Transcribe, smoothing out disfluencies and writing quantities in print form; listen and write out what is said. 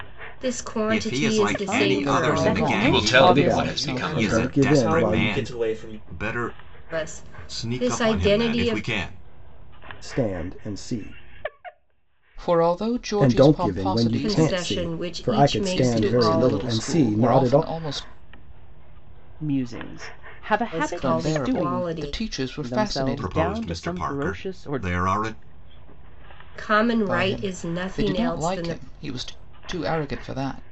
This quantity is like any others in the gang, will tell me what has become of her. He is a desperate man. Better sneak up on him if we can. Stand and see. For although Georgie's pomposity is possession, which for I could stand very little and see not at all. Musings have a habit of stewing. The teachers were fascinated. Proposed, Mr. Parker. They are already. Common right is nothing else than the... He was too arrogant for that.